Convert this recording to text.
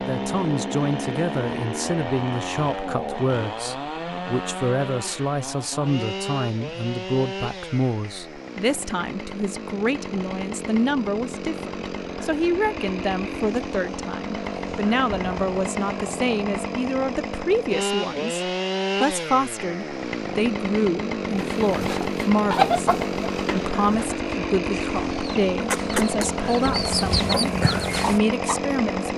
their tongues joined together in syllabing the sharp-cut words, which forever slice asunder time and the broad-backed moors. This time, to his great annoyance, the number was different, so he reckoned them for the third time. But now the number was not the same as either of the previous ones. Thus fostered, they grew and flourished marvelously, and promised a goodly crop. They, the princess, pulled out some of them, and made experiments